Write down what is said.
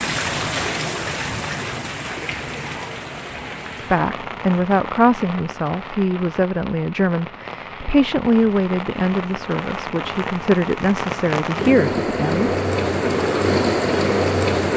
back, and without crossing himself — he was evidently a German — patiently awaited the end of the service, which he considered it necessary to hear to the end.